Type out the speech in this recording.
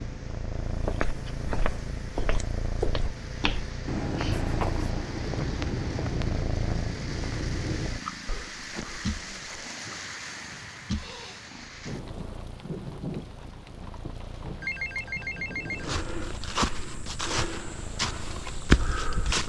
(no speech)